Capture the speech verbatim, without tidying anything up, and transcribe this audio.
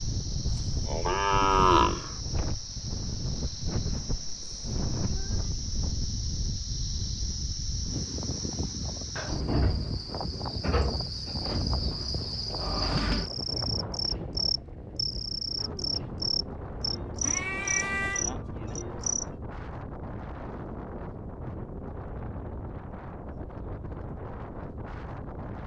(no speech)